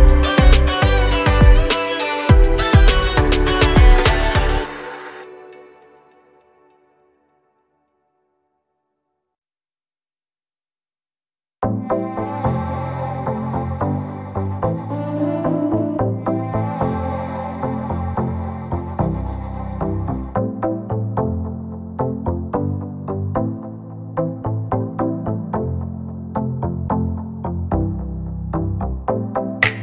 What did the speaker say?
(no speech)